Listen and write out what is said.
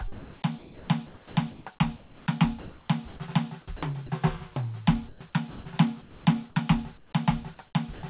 (no speech)